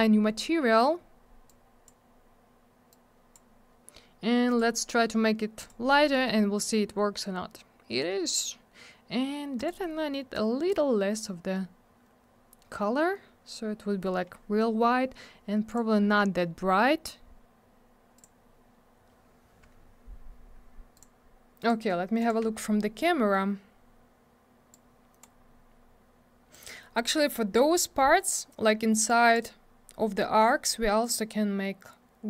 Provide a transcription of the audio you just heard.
a new material. And let's try to make it lighter and we'll see it works or not. It is. And definitely I need a little less of the color. So it would be like real white and probably not that bright. Okay, let me have a look from the camera. Actually, for those parts, like inside of the arcs, we also can make